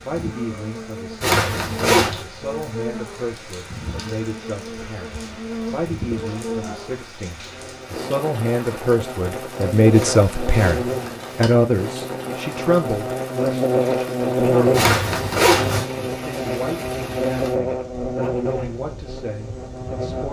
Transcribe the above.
By the evening of the sixth, the subtle hand of Herschel had made itself apparent. By the evening of the 16th, the subtle hand of Herschel had made itself apparent. At others, she trembled lest the white not knowing what to say.